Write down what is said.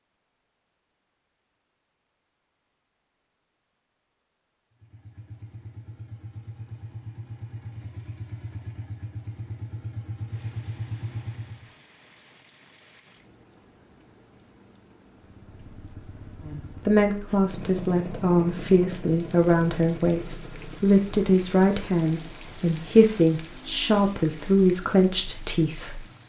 The man clasped his left arm fiercely around her waist, lifted his right hand, and hissing sharply through his clenched teeth.